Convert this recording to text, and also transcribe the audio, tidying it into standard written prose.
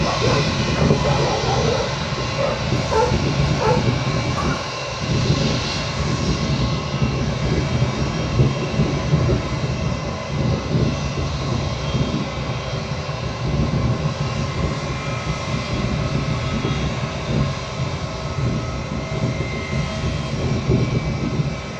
(no speech)